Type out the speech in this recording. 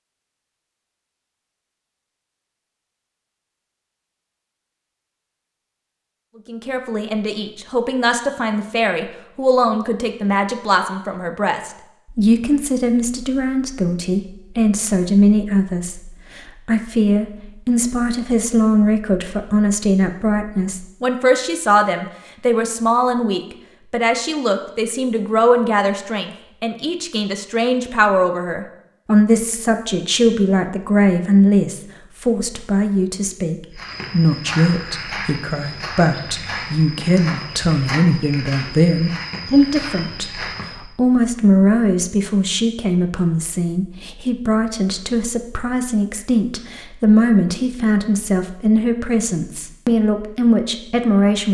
Looking carefully into each, hoping thus to find the fairy, who alone could take the magic blossom from her breast. You consider Mr. Durand guilty, and so do many others. I fear, in spite of his long record for honesty and uprightness. When first she saw them, they were small and weak, but as she looked, they seemed to grow and gather strength, and each gained a strange power over her. On this subject she'll be like the grave unless forced by you to speak. Not yet, he cried, but you cannot tell me anything about them. Indifferent. Almost morose before she came upon the scene, he brightened to a surprising extent the moment he found himself in her presence. A look in which admiration